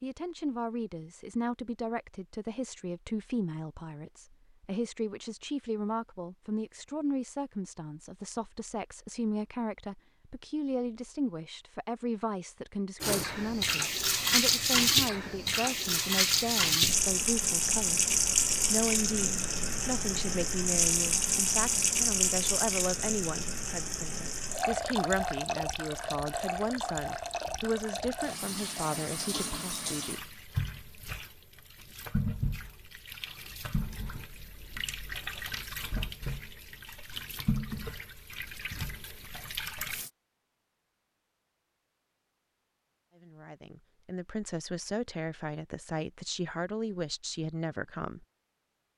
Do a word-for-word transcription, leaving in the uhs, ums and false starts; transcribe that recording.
The attention of our readers is now to be directed to the history of two female pirates, a history which is chiefly remarkable from the extraordinary circumstance of the softer sex assuming a character peculiarly distinguished for every vice that can disgrace humanity, and at the same time for the exertion of the most daring, though brutal courage. No, indeed. Nothing should make me marry you. In fact, I don't think I shall ever love anyone, cried the princess. This King Grumpy, as he was called, had one son, who was as different from his father as he could possibly be. And writhing, and the princess was so terrified at the sight that she heartily wished she had never come.